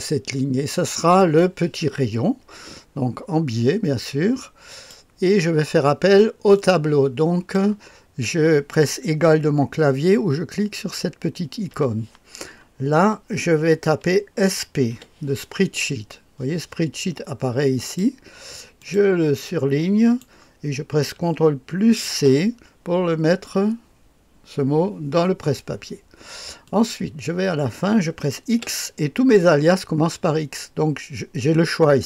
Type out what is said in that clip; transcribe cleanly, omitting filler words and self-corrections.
cette ligne. Et ce sera le petit rayon, donc en biais bien sûr. Et je vais faire appel au tableau. Donc je presse égal de mon clavier ou je clique sur cette petite icône. Là, je vais taper SP de Spreadsheet. Vous voyez, Spreadsheet apparaît ici. Je le surligne et je presse CTRL plus C pour le mettre, ce mot, dans le presse-papier. Ensuite, je vais à la fin, je presse X et tous mes alias commencent par X. Donc j'ai le choix ici.